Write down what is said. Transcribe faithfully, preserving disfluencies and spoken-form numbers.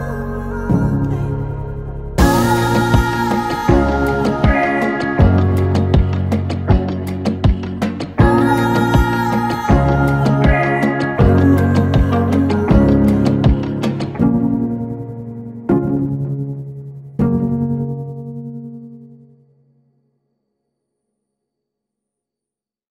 (no speech)